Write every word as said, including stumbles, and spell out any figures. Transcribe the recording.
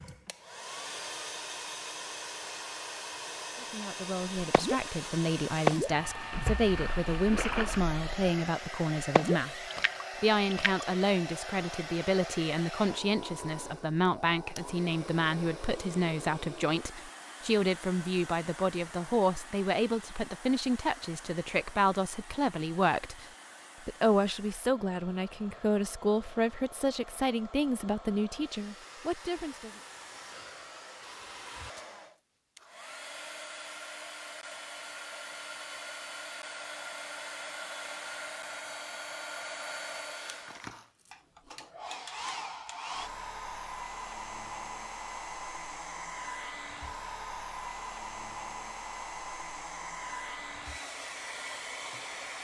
Looking out the world he had abstracted from Lady Eileen's desk, surveyed it with a whimsical smile playing about the corners of his mouth. The Iron Count alone discredited the ability and the conscientiousness of the mountebank, as he named the man who had put his nose out of joint. Shielded from view by the body of the horse, they were able to put the finishing touches to the trick Baldos had cleverly worked. But oh, I shall be so glad when I can go to school, for I've heard such exciting things about the new teacher. What difference does it...